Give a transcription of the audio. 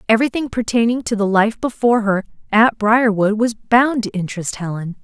Everything pertaining to the life before her at Briarwood was bound to interest Helen.